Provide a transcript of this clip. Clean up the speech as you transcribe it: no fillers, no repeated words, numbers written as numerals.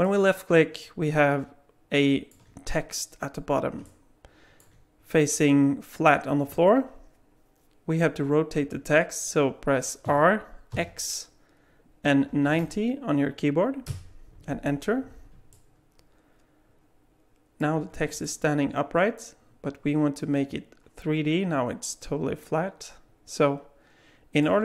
When we left click, we have a text at the bottom facing flat on the floor. We have to rotate the text, so press R, X, and 90 on your keyboard and enter. Now the text is standing upright, but we want to make it 3D. Now it's totally flat. So in order